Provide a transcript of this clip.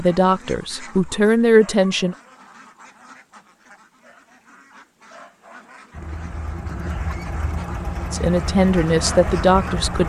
The doctors, who turn their attention in a tenderness that the doctors could